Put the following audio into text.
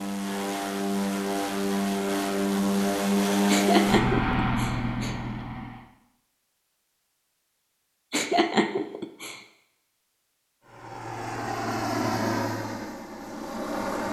(no speech)